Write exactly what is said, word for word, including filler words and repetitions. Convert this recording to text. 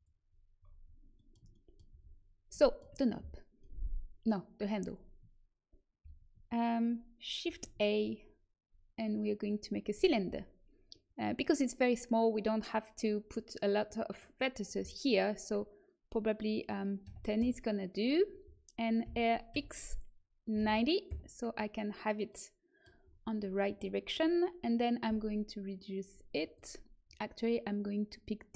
So the knob, no, the handle. Um, Shift A, and we are going to make a cylinder. Uh, because it's very small, we don't have to put a lot of vertices here, so probably um, ten is gonna do, and uh, X ninety, so I can have it on the right direction, and then I'm going to reduce it. Actually, I'm going to pick